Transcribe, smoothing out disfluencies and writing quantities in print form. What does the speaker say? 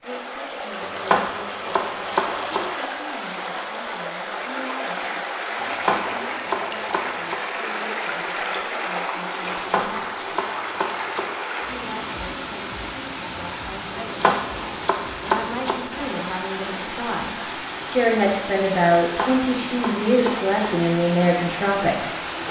Jared had spent about 22 years collecting in the American tropics.